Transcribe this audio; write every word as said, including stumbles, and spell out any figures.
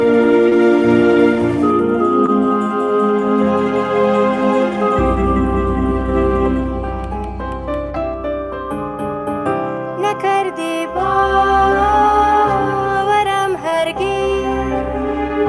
(no speech)